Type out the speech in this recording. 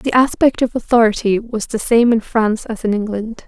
The aspect of authority was the same in France as in England.